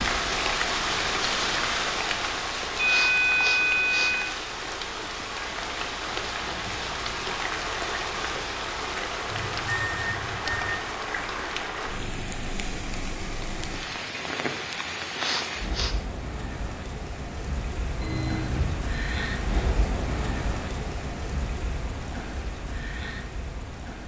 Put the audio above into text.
(no speech)